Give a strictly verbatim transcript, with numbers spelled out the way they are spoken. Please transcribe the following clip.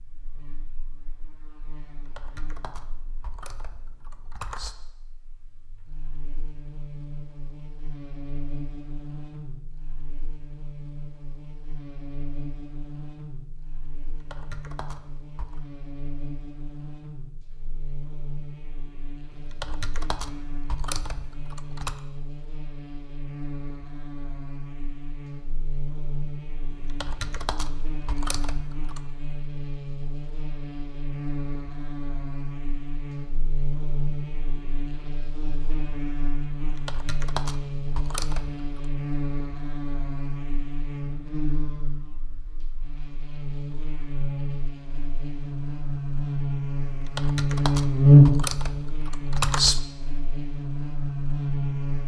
(no speech)